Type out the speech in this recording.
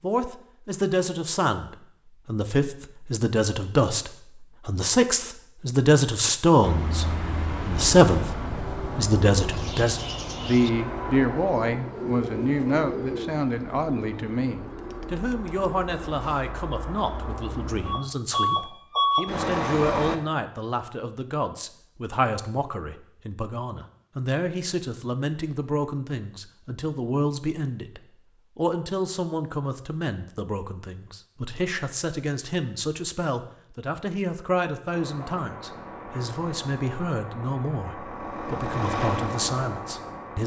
4th is the desert of sand, and the 5th is the desert of dust, and the 6th is the desert of stones, and the 7th is the desert of desert. The dear boy was a new note that sounded oddly to me. To whom Yoharneth Lahai cometh not with little dreams and sleep, he must endure all night the laughter of the gods, with highest mockery, in Pagana. And there he sitteth lamenting the broken things, until the worlds be ended, or until someone cometh to mend the broken things. But Hish hath set against him such a spell, that after he hath cried 1,000 times, his voice may be heard no more, but becometh part of the silence.